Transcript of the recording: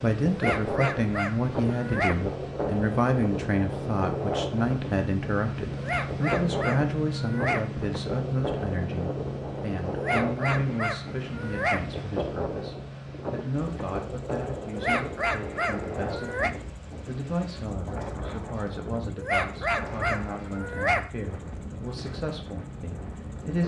By dint of reflecting on what he had to do, and reviving the train of thought which night had interrupted, Nicholas gradually summoned up his utmost energy, and, when the morning was sufficiently advanced for his purpose, had no thought but that of using it to the best effect. The device, however, so far as it was a device, causing not only to interfere, was successful.